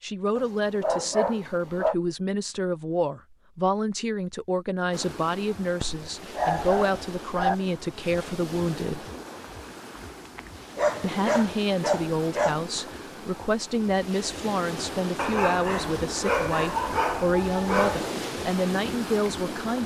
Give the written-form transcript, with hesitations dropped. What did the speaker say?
She wrote a letter to Sidney Herbert, who was Minister of War, volunteering to organize a body of nurses and go out to the Crimea to care for the wounded. And hat in hand to the old house, requesting that Miss Florence spend a few hours with a sick wife or a young mother, and the Nightingales were kind